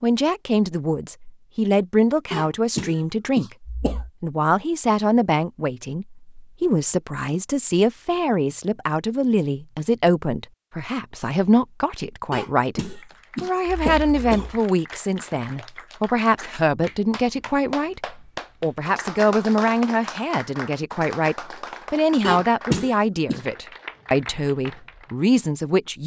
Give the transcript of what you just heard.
When Jack came to the woods, he led Brindle Cow to a stream to drink, and while he sat on the bank waiting, he was surprised to see a fairy slip out of a lily as it opened. Perhaps I have not got it quite right, for I have had an eventful week since then. Or perhaps Herbert didn't get it quite right. Or perhaps the girl with the meringue in her hair didn't get it quite right. But anyhow, that was the idea of it, cried Toby, reasons of which